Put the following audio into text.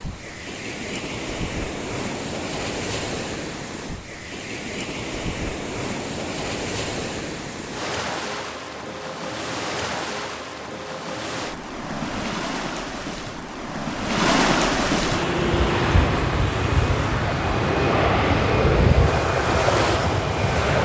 (no speech)